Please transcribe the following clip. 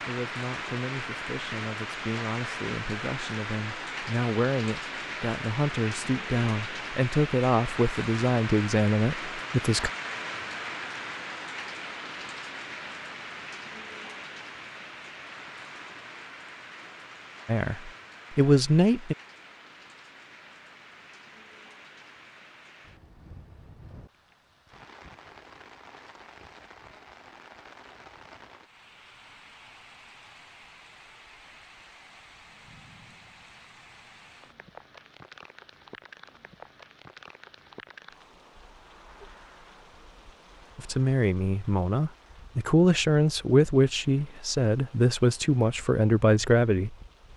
There was not from any suspicion of its being honestly in possession of him. Now wearing it, that the hunter stooped down and took it off with the design to examine it with his air. It was night. To marry me, Mona. The cool assurance with which she said this was too much for Enderby's gravity.